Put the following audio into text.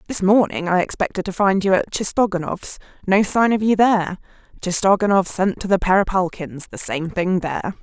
This morning I expected to find you at Chistoganov's. No sign of you there. Chistoganov sent to the Perepalkins, the same thing there.